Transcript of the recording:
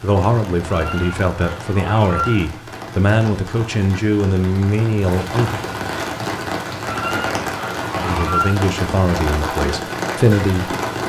Though horribly frightened, he felt that for the hour he, the man with the Cochin Jew and the menial uncle of English authority in the place, Finnerty,